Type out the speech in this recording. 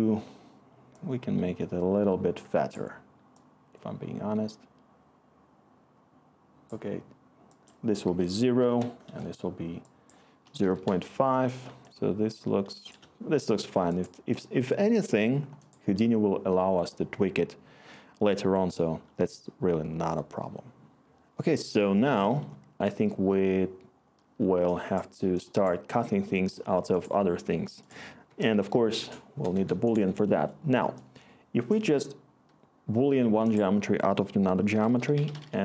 we can make it a little bit fatter, if I'm being honest. Okay, this will be 0 and this will be 0.5. So this looks fine. If anything, Houdini will allow us to tweak it later on, so that's really not a problem. Okay, so now I think we will have to start cutting things out of other things. And of course, we'll need the Boolean for that. Now, if we just Boolean one geometry out of another geometry,